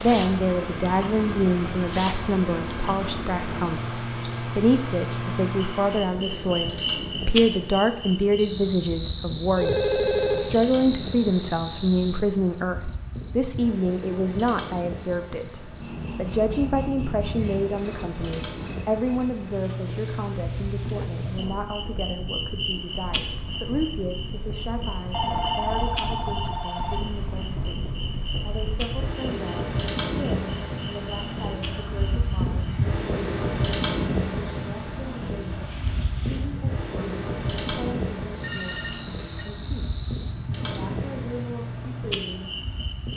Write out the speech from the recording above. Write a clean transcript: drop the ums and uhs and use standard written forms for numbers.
Then there was a dazzling gleam from a vast number of polished brass helmets, beneath which, as they grew farther out of the soil, appeared the dark and bearded visages of warriors, struggling to free themselves from the imprisoning earth. This evening it was not I observed it, but judging by the impression made on the company, everyone observed that your conduct and deportment were not altogether what could be desired. But Lucius, with his sharp eyes, had already caught a glimpse of him giving the golden face, while they circled so well that it appeared in the black shadows of the groves of laurel that he was standing in the most breathtaking array, suited as clothes, poles of rich wood, and peaks, that after a little of considering